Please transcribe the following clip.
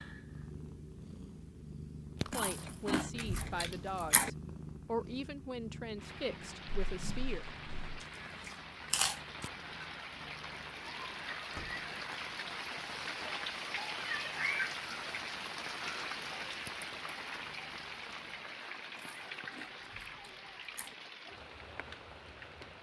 when seized by the dogs, or even when transfixed with a spear.